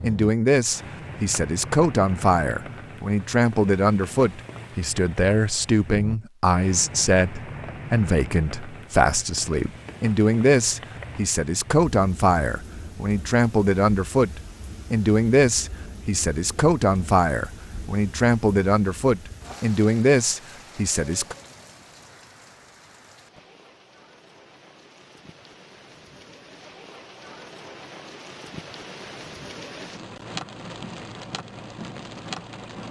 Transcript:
In doing this, he set his coat on fire. When he trampled it underfoot, he stood there, stooping, eyes set and vacant, fast asleep. In doing this, he set his coat on fire. When he trampled it underfoot. In doing this, he set his coat on fire. When he trampled it underfoot. In doing this, he set his